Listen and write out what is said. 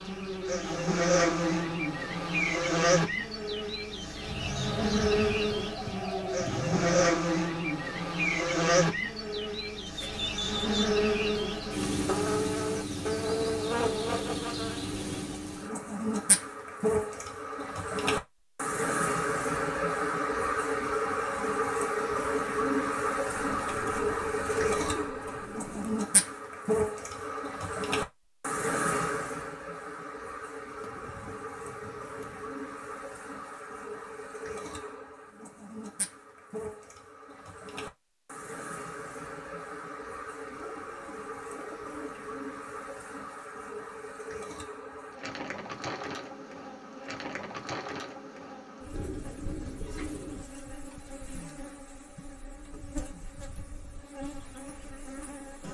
(no speech)